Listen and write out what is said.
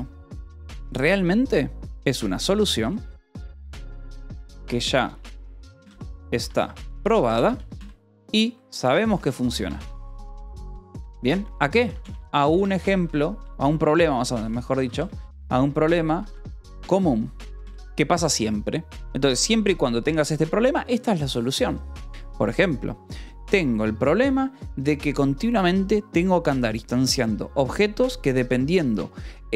realmente es una solución que ya está probada y sabemos que funciona. ¿Bien? ¿A qué? A un ejemplo, a un problema, mejor dicho, a un problema común que pasa siempre. Entonces, siempre y cuando tengas este problema, esta es la solución. Por ejemplo, tengo el problema de que continuamente tengo que andar instanciando objetos que, dependiendo